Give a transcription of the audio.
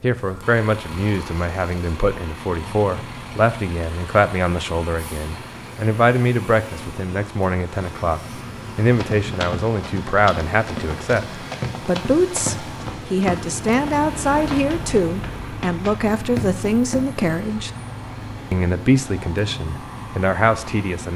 Therefore, very much amused at my having been put into 44, laughed again and clapped me on the shoulder again, and invited me to breakfast with him next morning at 10 o'clock, an invitation I was only too proud and happy to accept. But Boots, he had to stand outside here too, and look after the things in the carriage. In a beastly condition, and our house tedious enough.